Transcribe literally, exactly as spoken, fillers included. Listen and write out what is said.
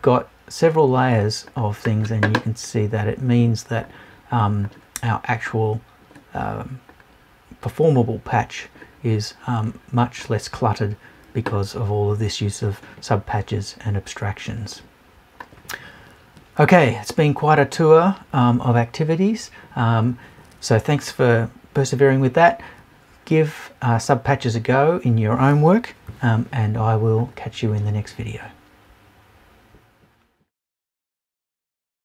got several layers of things, and you can see that it means that um, our actual um, performable patch is um, much less cluttered because of all of this use of sub patches and abstractions. Okay, it's been quite a tour um, of activities, um, so thanks for persevering with that. Give uh, sub patches a go in your own work, um, and I will catch you in the next video.